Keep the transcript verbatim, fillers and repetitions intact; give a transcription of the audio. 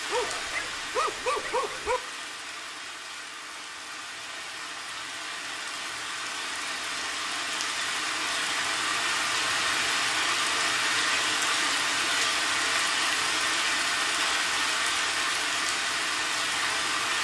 (no speech)